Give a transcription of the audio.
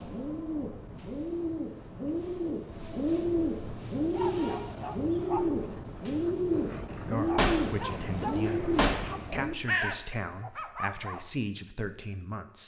Nora, which attended the emperor, captured this town after a siege of 13 months.